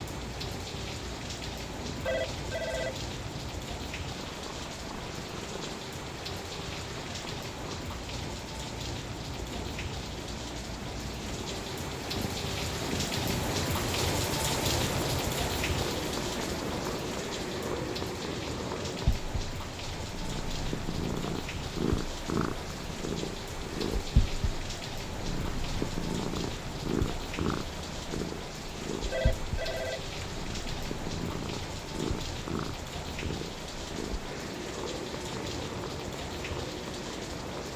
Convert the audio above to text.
(no speech)